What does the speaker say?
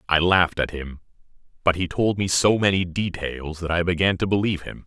I laughed at him, but he told me so many details that I began to believe him.